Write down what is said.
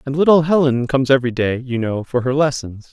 And little Helen comes every day, you know, for her lessons.